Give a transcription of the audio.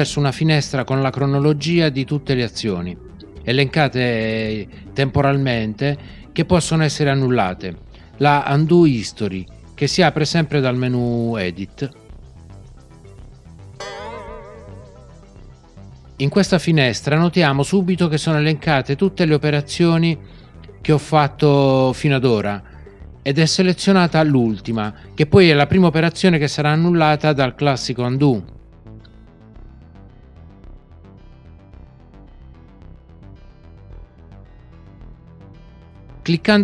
Su una finestra con la cronologia di tutte le azioni, elencate temporalmente, che possono essere annullate. La Undo History, che si apre sempre dal menu Edit. In questa finestra notiamo subito che sono elencate tutte le operazioni che ho fatto fino ad ora ed è selezionata l'ultima, che poi è la prima operazione che sarà annullata dal classico Undo. Cliccando